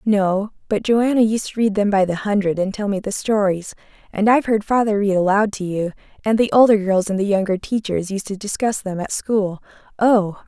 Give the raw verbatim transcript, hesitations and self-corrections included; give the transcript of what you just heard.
No, but Joanna used to read them by the hundred and tell me the stories, and I've heard Father read aloud to you, and the older girls and the younger teachers used to discuss them at school. Oh,